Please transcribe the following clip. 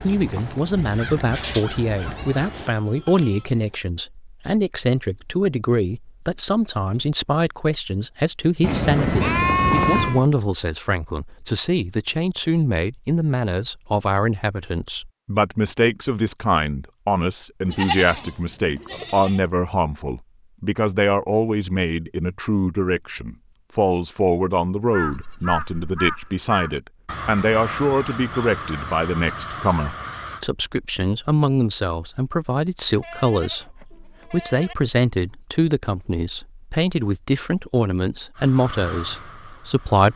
Newbigin was a man of about 48, without family or near connections, and eccentric to a degree that sometimes inspired questions as to his sanity. It was wonderful, says Franklin, to see the change soon made in the manners of our inhabitants. But mistakes of this kind, honest, enthusiastic mistakes, are never harmful, because they are always made in a true direction, falls forward on the road, not into the ditch beside it, and they are sure to be corrected by the next comer. Subscriptions among themselves and provided silk colours, which they presented to the companies, painted with different ornaments and mottos, supplied